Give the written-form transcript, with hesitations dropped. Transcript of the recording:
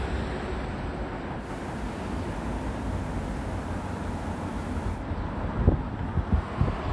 (no speech)